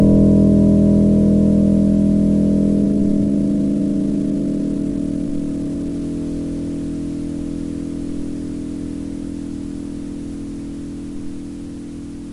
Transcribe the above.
(no speech)